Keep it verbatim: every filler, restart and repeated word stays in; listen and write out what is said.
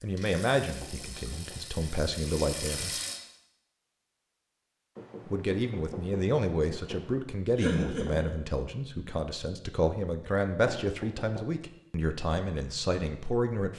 And you may imagine, he continued, his tone passing into light airs, would get even with me in the only way such a brute can get even with a man of intelligence who condescends to call him a grand bestia three times a week. In your time in inciting poor ignorant